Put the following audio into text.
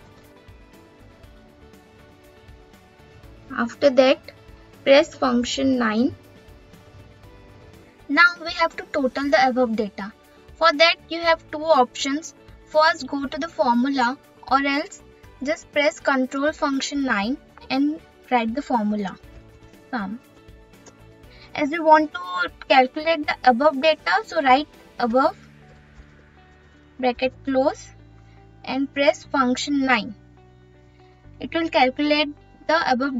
After that, press function 9. Now we have to total the above data. For that you have two options. First, go to the formula, or else just press control function 9 and write the formula sum. As we want to calculate the above data, so write above bracket close and press function 9. It will calculate the above